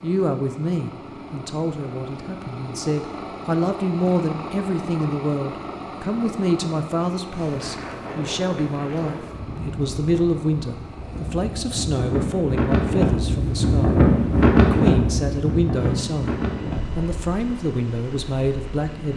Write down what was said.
"You are with me," and told her what had happened, and said, "I loved you more than everything in the world. Come with me to my father's palace. You shall be my wife." It was the middle of winter. The flakes of snow were falling like feathers from the sky. The queen sat at a window sewing, and the frame of the window was made of black ebony.